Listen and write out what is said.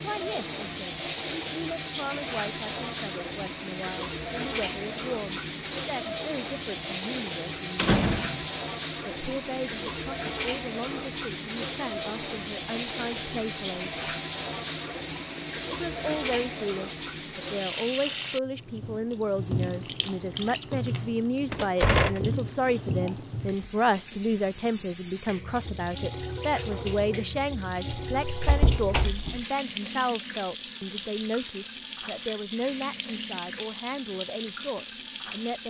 Why, yes, I said. We let the farmer's wife have some suburbs once in a while, when the weather is warm. But that's very different from really working, you know. The poor baby had trotted all the long distance in the sun asking her unkind playfellows. It was all very foolish, but there are always foolish people in the world, you know, and it is much better to be amused by it and a little sorry for them than for us to lose our tempers and become cross about it. That was the way the Shanghai, Black Spanish Dorking, and Bantam fowls felt. Did they notice that there was no latch inside or handle of any sort, and that